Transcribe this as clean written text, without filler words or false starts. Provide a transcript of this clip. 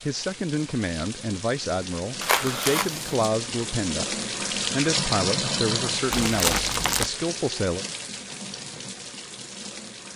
His second-in-command and vice-admiral was Jacob Claaz Gulpenda, and as pilot there was a certain Nellis, a skillful sailor.